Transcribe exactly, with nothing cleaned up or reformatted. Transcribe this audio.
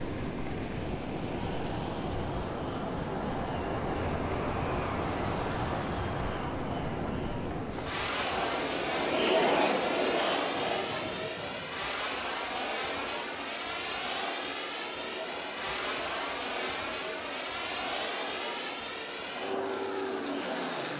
(no speech)